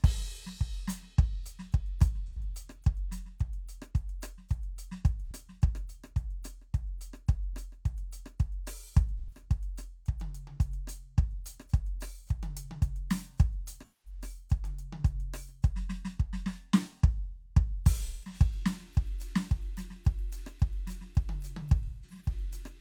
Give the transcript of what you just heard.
(no speech)